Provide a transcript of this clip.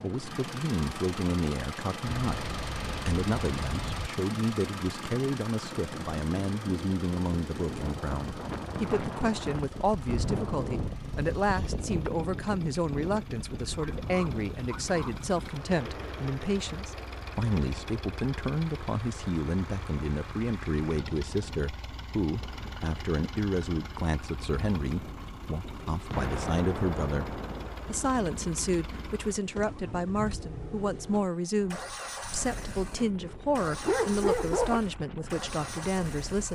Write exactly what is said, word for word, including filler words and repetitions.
A wisp of green floating in the air caught my eye, and another glance showed me that it was carried on a stick by a man who was moving among the broken ground. He put the question with obvious difficulty, and at last seemed to overcome his own reluctance with a sort of angry and excited self-contempt and impatience. Finally, Stapleton turned upon his heel and beckoned in a peremptory way to his sister, who, after an irresolute glance at Sir Henry, walked off by the side of her brother. A silence ensued, which was interrupted by Marston, who once more resumed, a perceptible tinge of horror in the look of astonishment with which Doctor Danvers listened.